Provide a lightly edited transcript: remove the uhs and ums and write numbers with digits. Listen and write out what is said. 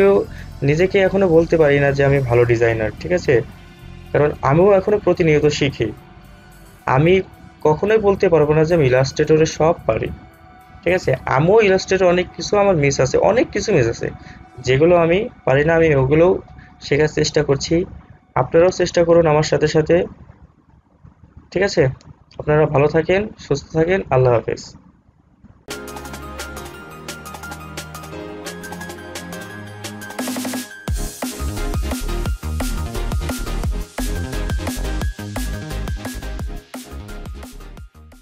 নিজেকে এখনো বলতে পারি না যে আমি ভালো ডিজাইনার, ঠিক আছে, কারণ আমিও এখনো প্রতিনিয়ত শিখি। আমি কখনোই বলতে পারবো না যে আমি ইলাস্ট্রেটরে সব পারি, ঠিক আছে। আমিও ইলাস্ট্রেটর অনেক কিছু আমার মিস আছে, অনেক কিছু মিস আছে যেগুলো আমি পারি না, আমি ওগুলোও শেখার চেষ্টা করছি। আপনারাও চেষ্টা করুন আমার সাথে সাথে, ঠিক আছে। আপনারা ভালো থাকেন, সুস্থ থাকেন, আল্লাহ হাফেজ।